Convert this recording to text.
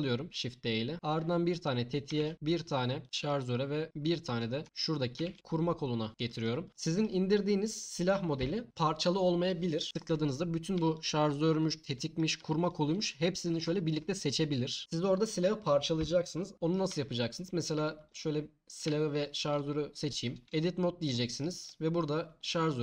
alıyorum Shift D ile. Ardından bir tane tetiğe, bir tane şarjöre ve bir tane de şuradaki kurma koluna getiriyorum. Sizin indirdiğiniz silah modeli parçalı olmayabilir. Tıkladığınızda bütün bu şarjörmüş, tetikmiş, kurma koluymuş hepsini şöyle birlikte seçebilir. Siz de orada silahı parçalayacaksınız. Onu nasıl yapacaksınız? Mesela şöyle silahı ve şarjörü seçeyim. Edit mod diyeceksiniz ve burada şarjörü